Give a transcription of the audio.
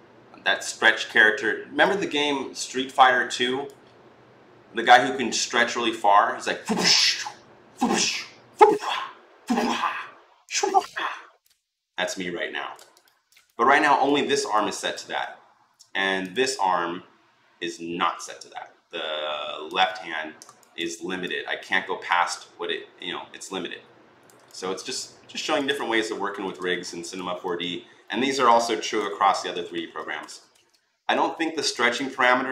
that stretch character. Remember the game Street Fighter 2? The guy who can stretch really far? He's like... That's me right now. But right now, only this arm is set to that. And this arm is not set to that. The left hand is limited. I can't go past what it, it's limited. So it's just showing different ways of working with rigs in Cinema 4D. And these are also true across the other 3D programs. I don't think the stretching parameter